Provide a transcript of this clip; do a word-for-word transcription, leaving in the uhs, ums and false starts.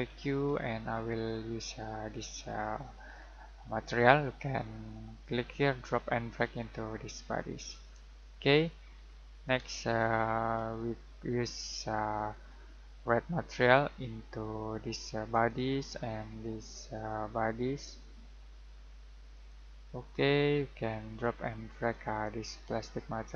queue, and I will use uh, this uh, material. You can click here, drop and drag into these bodies. Okay, next uh, we use uh, red material into these uh, bodies and these uh, bodies. Okay, you can drop and drag uh, this plastic material